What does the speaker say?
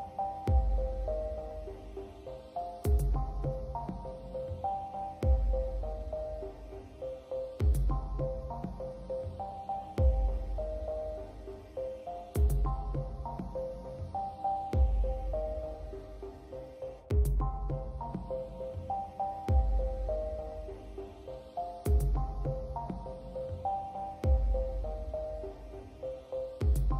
(no speech)